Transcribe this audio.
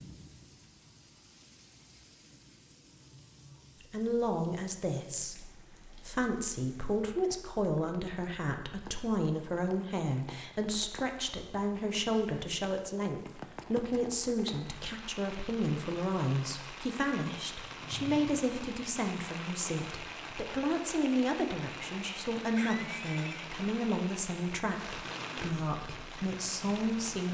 And long as this, Fancy pulled from its coil under her hat a twine of her own hair and stretched it down her shoulder to show its length, looking at Susan to catch her opinion from her eyes. He vanished. She made as if to descend from her seat, but glancing in the other direction she saw another fern coming along the same track, dark, and its song seemed